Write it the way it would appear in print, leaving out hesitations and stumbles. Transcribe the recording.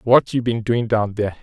What you been doing down there?